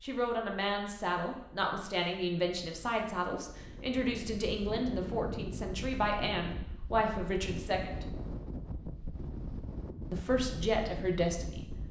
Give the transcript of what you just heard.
She rode on a man's saddle, notwithstanding the invention of side saddles, introduced into England in the 14th century by Anne, wife of Richard II. The first jet of her destiny.